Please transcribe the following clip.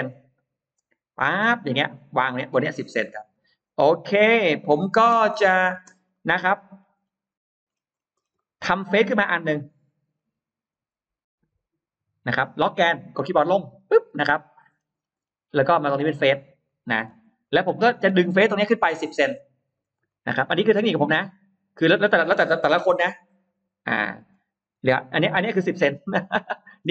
ปั๊บอย่างเงี้ยวางบนนี้10 เซนครับโอเคผมก็จะนะครับทำเฟซขึ้นมาอันหนึ่งนะครับล็อกแกนกดคีย์บอร์ดลงปึ๊บนะครับแล้วก็มาตรงนี้เป็นเฟซนะแล้วผมก็จะดึงเฟซตรงนี้ขึ้นไป10 เซนนะครับอันนี้คือเทคนิคของผมนะคือแล้วแต่ละคนนะเดี๋ยวอันนี้คือ10 เซน